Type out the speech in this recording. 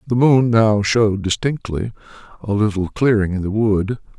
The moon now showed distinctly a little clearing in the wood,